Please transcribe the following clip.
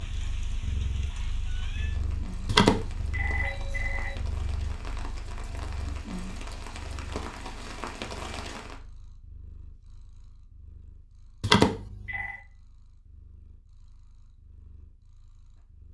(no speech)